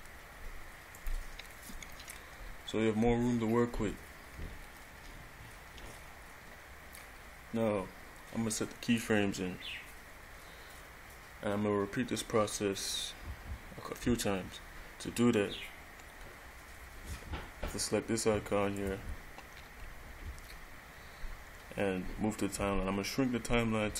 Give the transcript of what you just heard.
So you have more room to work with. Now, I'm going to set the keyframes in. And I'm going to repeat this process a few times. To do that, I have to select this icon here and move to the timeline. I'm going to shrink the timeline